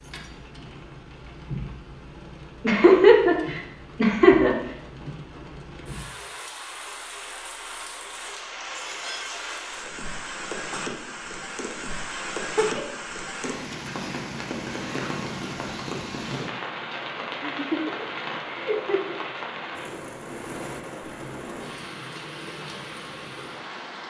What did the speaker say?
(no speech)